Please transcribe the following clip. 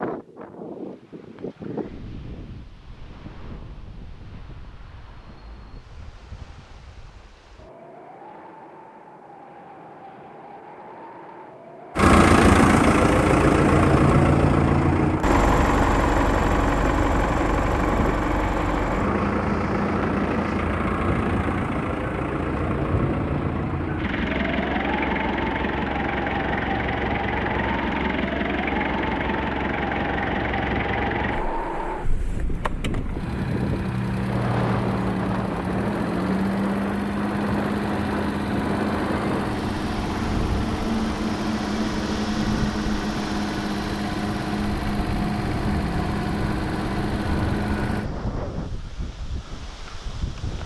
(no speech)